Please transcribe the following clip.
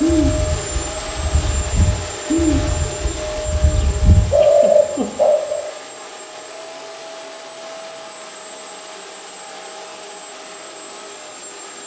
(no speech)